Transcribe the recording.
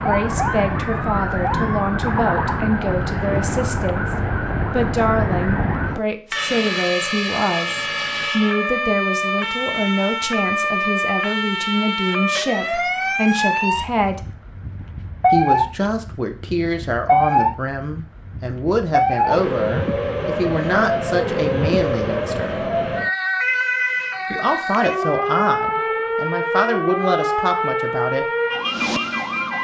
Grace begged her father to launch a boat and go to their assistance, but Darling, brave sailor as he was, knew that there was little or no chance of his ever reaching the doomed ship, and shook his head. He was just where tears are on the brim, and would have been over if he were not such a manly youngster. We all thought it so odd, and my father wouldn't let us talk much about it.